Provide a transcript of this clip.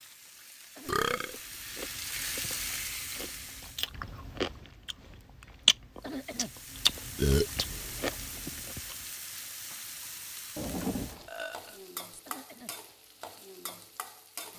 (no speech)